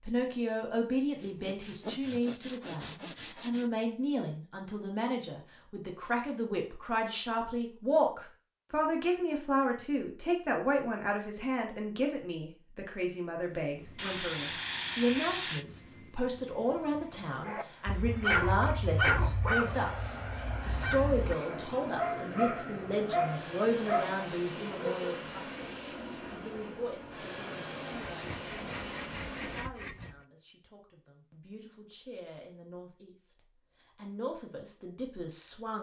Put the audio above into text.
Pinocchio obediently bent his 2 knees to the ground and remained kneeling until the manager, with the crack of the whip, cried sharply, "Walk!" "Father, give me a flower too. Take that white one out of his hand and give it me," the crazy mother begged, whimpering. The announcements, posted all around the town and written in large letters, read thus: "The Story Girl told us the myths and legends woven around these immemorial customs, her very voice taking on paradise starry sound as she talked of them, beautiful cheer in the northeast. And north of us the dippers swung